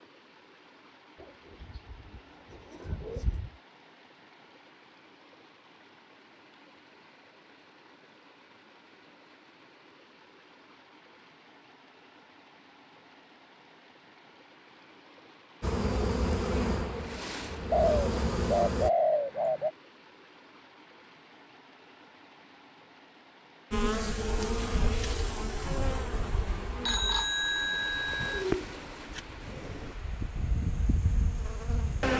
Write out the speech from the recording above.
(no speech)